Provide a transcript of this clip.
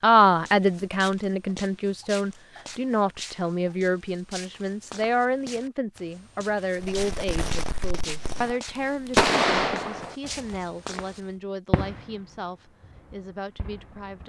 "Ah," added the Count in a contemptuous tone, "do not tell me of European punishments. They are in the infancy, or rather the old age, of cruelty." Rather tear him to pieces with his teeth and nails than let him enjoy the life he himself is about to be deprived of.